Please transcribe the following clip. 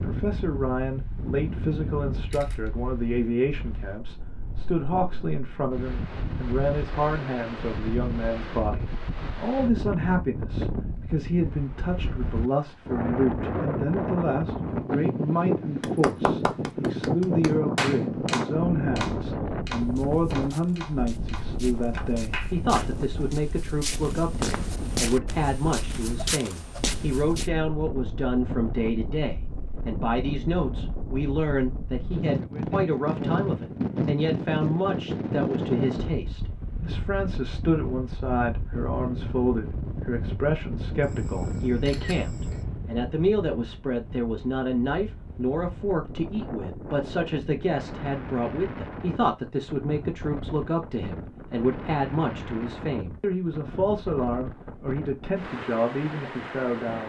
Professor Ryan, late physical instructor at one of the aviation camps, stood Hawksley in front of him and ran his hard hands over the young man's body. All this unhappiness because he had been touched with the lust for loot, and then at the last, with great might and force, he slew the Earl Grip with his own hands, and more than 100 knights he slew that day. He thought that this would make the troops look up to him, and would add much to his fame. He wrote down what was done from day to day, and by these notes we learn that he had quite a rough time of it, and yet found much that was to his taste. Miss Frances stood at one side, her arms folded, her expression skeptical. Here they camped, and at the meal that was spread there was not a knife nor a fork to eat with, but such as the guest had brought with them. He thought that this would make the troops look up to him, and would add much to his fame. Either he was a false alarm, or he'd attempt the job even if he fell down.